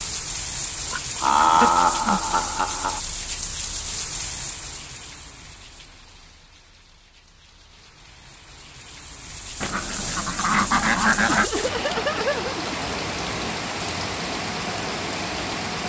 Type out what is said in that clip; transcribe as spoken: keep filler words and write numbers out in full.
(no speech)